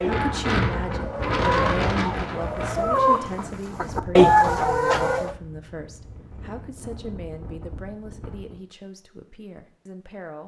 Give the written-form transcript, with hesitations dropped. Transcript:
Could she imagine that a man who could love with so much intensity was perfectly loved from the first? How could such a man be the brainless idiot he chose to appear? In peril,